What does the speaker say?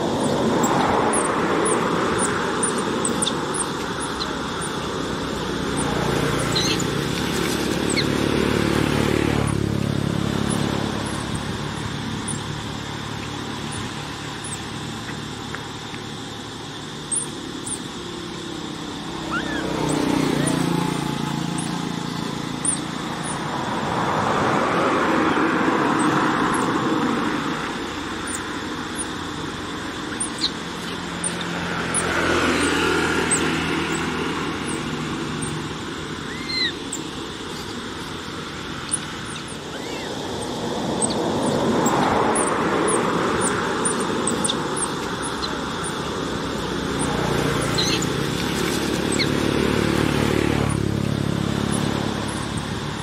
(no speech)